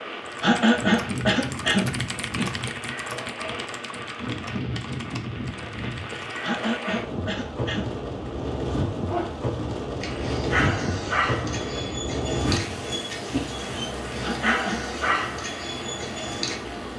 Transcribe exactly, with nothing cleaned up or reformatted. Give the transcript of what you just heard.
(no speech)